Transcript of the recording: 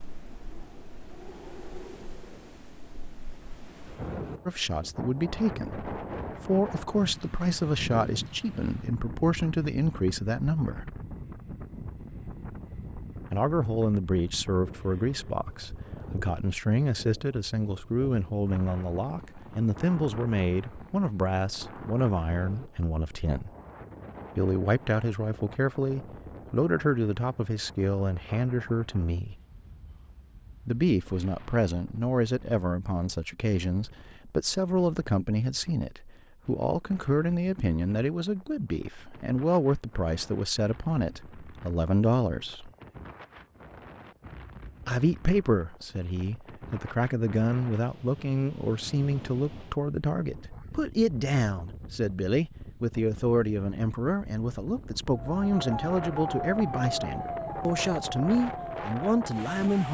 of shots that would be taken. For, of course, the price of a shot is cheapened in proportion to the increase of that number. An auger hole in the breech served for a grease box. A cotton string assisted a single screw in holding on the lock, and the thimbles were made, one of brass, one of iron, and one of tin. Billy wiped out his rifle carefully, loaded her to the top of his skill, and handed her to me. The beef was not present, nor is it ever upon such occasions, but several of the company had seen it, who all concurred in the opinion that it was a good beef, and well worth the price that was set upon it, $11. "I've eat paper," said he, at the crack of the gun, without looking or seeming to look toward the target. "Put it down," said Billy, with the authority of an emperor, and with a look that spoke volumes intelligible to every bystander. "4 shots to me, and 1 to Lyman